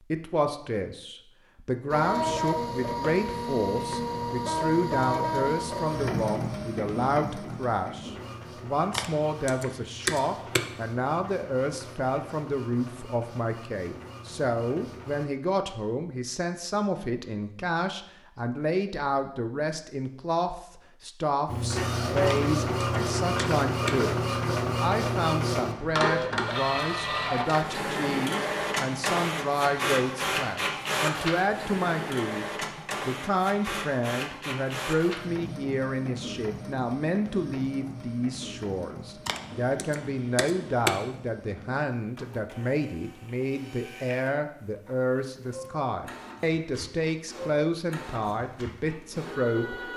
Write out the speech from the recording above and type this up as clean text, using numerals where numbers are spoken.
It was this. The ground shook with great force, which threw down earth from the rock with a loud crash. Once more there was a shock, and now the earth fell from the roof of my cave. So, when he got home, he sent some of it in cash and laid out the rest in cloth, stuffs, baize, and such like goods. I found some bread and rice, a Dutch cheese, and some dry goat's flesh. And to add to my grief, the kind friend who had brought me here in his ship now meant to leave these shores. There can be no doubt that the hand that made the air, the earth, the sky, made the stakes close and tight with bits of rope